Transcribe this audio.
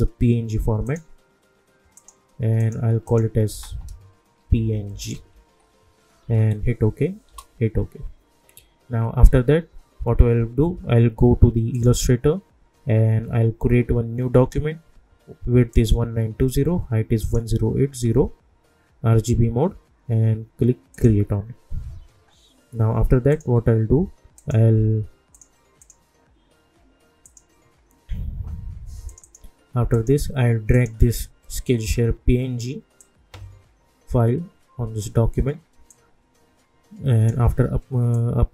the PNG format, and I'll call it as PNG and hit OK, hit OK. Now after that, what I'll do, I'll go to the Illustrator and I'll create one new document. Width is 1920, height is 1080, RGB mode, and click create on it. Now after that, what I'll do, after this I'll drag this Skillshare PNG file on this document, and after